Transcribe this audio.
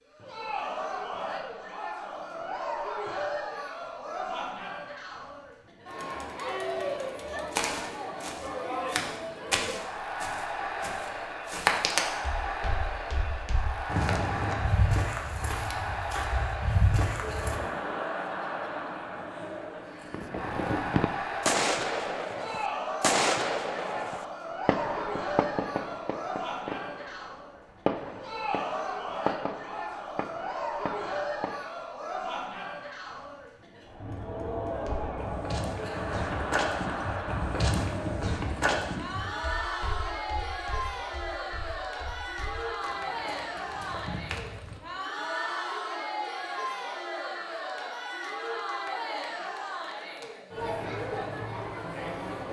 (no speech)